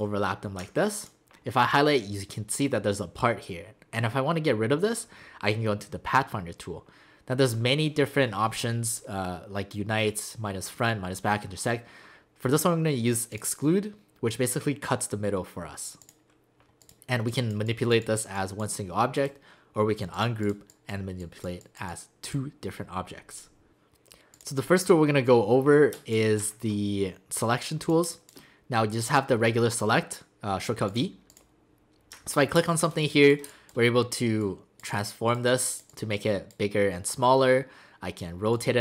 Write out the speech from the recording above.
overlap them like this. If I highlight, you can see that there's a part here. And if I want to get rid of this, I can go into the Pathfinder tool. Now there's many different options like unite, minus front, minus back, intersect. For this one, I'm going to use exclude, which basically cuts the middle for us. And we can manipulate this as one single object, or we can ungroup and manipulate as two different objects. So the first tool we're going to go over is the selection tools. Now you just have the regular select, shortcut V. So if I click on something here, we're able to transform this to make it bigger and smaller. I can rotate it